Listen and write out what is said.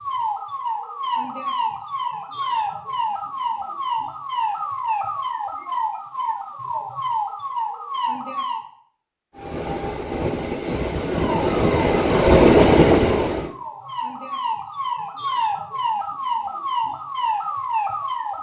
(no speech)